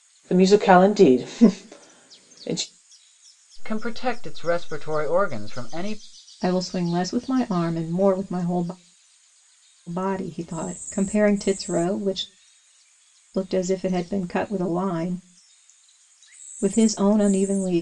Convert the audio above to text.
The musicale indeed. Can protect its respiratory organs from any... I will swing less with my arm and more with my whole body, he thought, comparing Tit's row, which looked as if it had been cut with a line, with his own unevenly